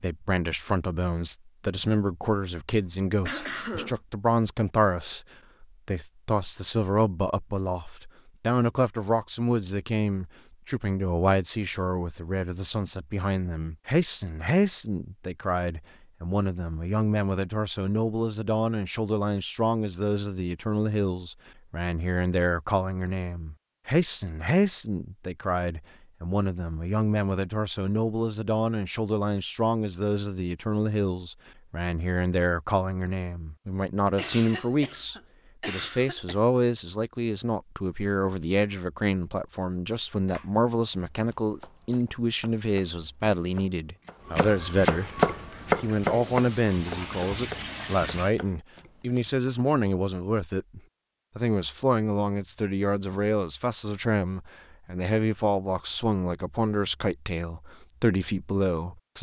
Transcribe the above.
They brandished frontal bones, the dismembered quarters of kids and goats. They struck the bronze cantharos. They tossed the silver obba up aloft. Down a cleft of rocks and woods they came, trooping to a wide seashore with the red of the sunset behind them. "Hasten, hasten!" they cried, and one of them, a young man with a torso noble as the dawn and shoulder lines strong as those of the eternal hills, ran here and there, calling her name. "Hasten, hasten!" they cried, and one of them, a young man with a torso noble as the dawn and shoulder lines strong as those of the eternal hills, ran here and there, calling her name. We might not have seen him for weeks, but his face was always as likely as not to appear over the edge of a crane platform just when that marvelous mechanical intuition of his was badly needed. Now there's Vetter. He went off on a bend, as he calls it, last night, and even he says this morning it wasn't worth it. The thing was flying along its 30 yards of rail as fast as a tram, and the heavy fall blocks swung like a ponderous kite tail, 30 feet below.